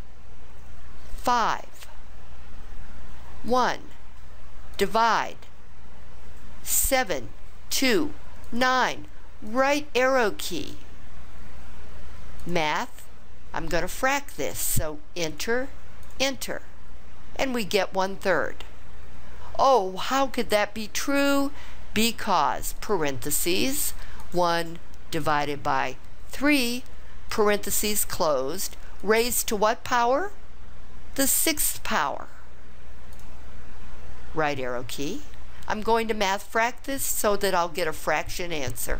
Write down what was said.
5. 1. Divide. 7, 2, 9. Right arrow key. Math, I'm going to frac this, so enter, enter, and we get 1/3. Oh, how could that be true? Because, parentheses, 1 divided by 3, parentheses closed, raised to what power? The 6th power. Right arrow key. I'm going to math frac this so that I'll get a fraction answer.